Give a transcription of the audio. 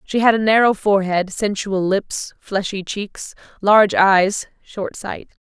She had a narrow forehead, sensual lips, fleshy cheeks, large eyes, short sight.